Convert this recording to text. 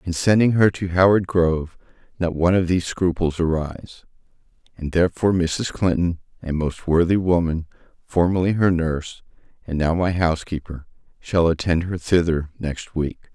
in sending her to Howard Grove, not one of these scruples arise, and therefore Mrs. Clinton, a most worthy woman, formerly her nurse, and now my housekeeper, shall attend her thither next week.